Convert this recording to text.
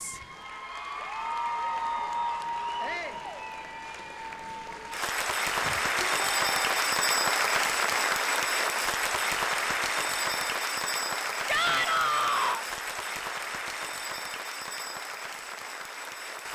(no speech)